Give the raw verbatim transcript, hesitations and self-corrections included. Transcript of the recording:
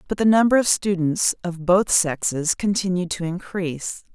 but the number of students of both sexes continued to increase.